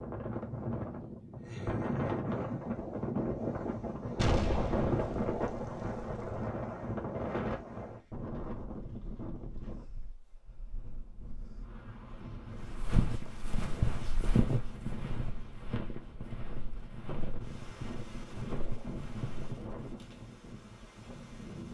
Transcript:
(no speech)